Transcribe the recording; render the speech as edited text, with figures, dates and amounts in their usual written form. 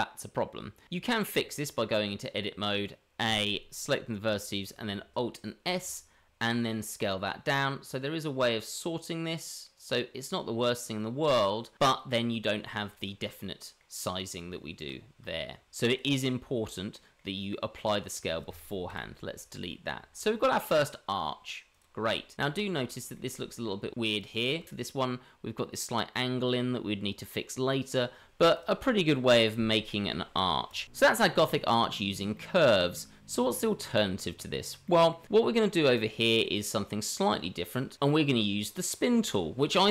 that's a problem. You can fix this by going into edit mode, selecting the vertices, and then Alt and S, and then scale that down. So there is a way of sorting this. So it's not the worst thing in the world, but then you don't have the definite sizing that we do there. So it is important that you apply the scale beforehand. Let's delete that. So we've got our first arch. Great. Now do notice that this looks a little bit weird here. For this one, we've got this slight angle in that we'd need to fix later, but a pretty good way of making an arch. So that's our Gothic arch using curves. So what's the alternative to this? Well, what we're going to do over here is something slightly different, and we're going to use the spin tool, which I